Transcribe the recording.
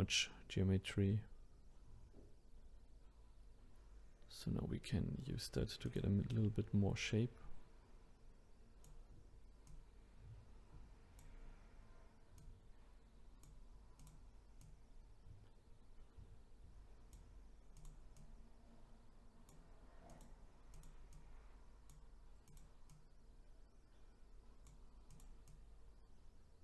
much geometry. So now we can use that to get a little bit more shape.